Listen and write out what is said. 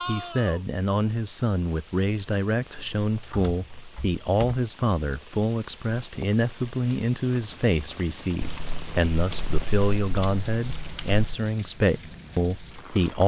he said, and on his son with rays direct shone full, he all his Father full expressed ineffably into his face received, and thus the filial Godhead answering spake, full, he all